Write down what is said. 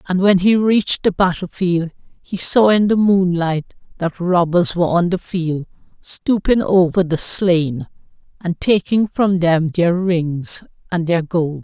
and when he reached the battlefield, he saw in the moonlight that robbers were on the field, stooping over the slain, and taking from them their rings and their gold.